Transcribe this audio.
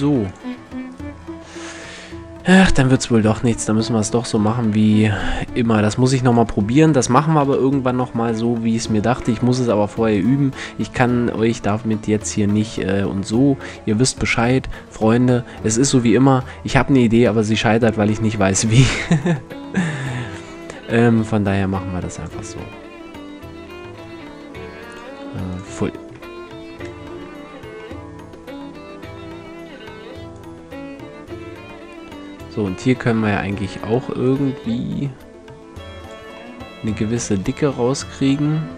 So. Ach, dann wird es wohl doch nichts. Dann müssen wir es doch so machen wie immer. Das muss ich nochmal probieren. Das machen wir aber irgendwann nochmal so, wie ich es mir dachte. Ich muss es aber vorher üben. Ich kann euch damit jetzt hier nicht und so. Ihr wisst Bescheid, Freunde. Es ist so wie immer. Ich habe eine Idee, aber sie scheitert, weil ich nicht weiß wie. Von daher machen wir das einfach so. Voll. So, und hier können wir ja eigentlich auch irgendwie eine gewisse Dicke rauskriegen.